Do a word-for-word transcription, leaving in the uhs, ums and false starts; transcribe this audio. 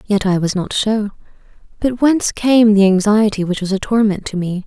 Yet I was not so. But whence came the anxiety which was a torment to me?